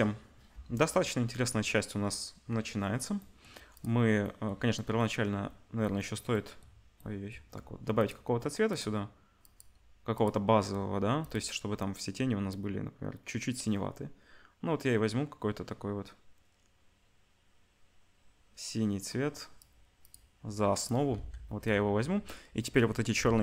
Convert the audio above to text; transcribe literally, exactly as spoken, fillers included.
Достаточно интересная часть у нас начинается. Мы, конечно, первоначально, наверное, еще стоит так вот, добавить какого-то цвета сюда, какого-то базового, да, то есть чтобы там все тени у нас были, например, чуть-чуть синеватые. Ну вот я и возьму какой-то такой вот синий цвет за основу. Вот я его возьму. И теперь вот эти черные